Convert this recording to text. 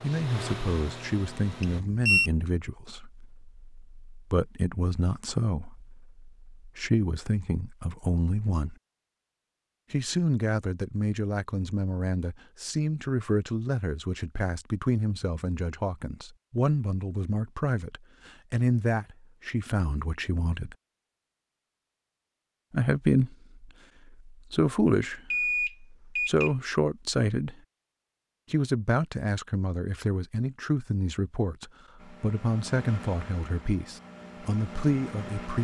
He may have supposed she was thinking of many individuals, but it was not so. She was thinking of only one. He soon gathered that Major Lackland's memoranda seemed to refer to letters which had passed between himself and Judge Hawkins. One bundle was marked private, and in that she found what she wanted. "I have been so foolish, so short-sighted." He was about to ask her mother if there was any truth in these reports, but upon second thought held her peace. On the plea of a